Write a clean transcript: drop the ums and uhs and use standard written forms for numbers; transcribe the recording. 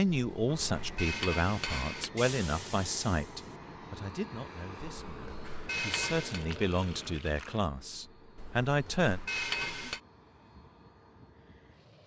I knew all such people of our parts well enough by sight, but I did not know this man, who certainly belonged to their class, and I turned